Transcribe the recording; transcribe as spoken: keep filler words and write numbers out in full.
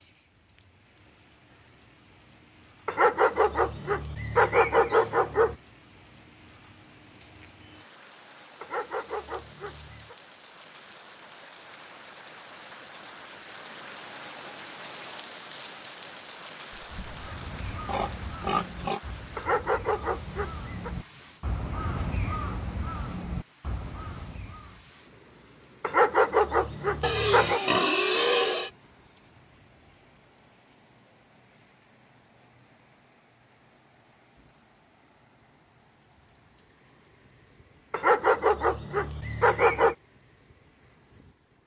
(no speech)